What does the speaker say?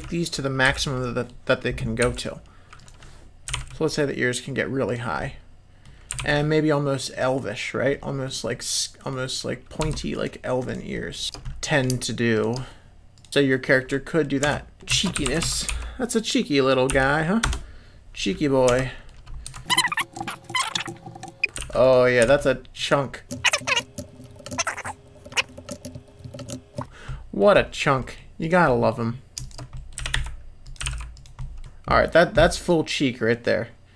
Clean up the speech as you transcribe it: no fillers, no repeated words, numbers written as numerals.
these to the maximum that they can go to. So let's say that yours can get really high. And maybe almost elvish, right? Almost like pointy, like elven ears tend to do. So your character could do that. Cheekiness. That's a cheeky little guy, huh? Cheeky boy. Oh yeah, that's a chunk. What a chunk. You gotta love him. Alright, that's full cheek right there.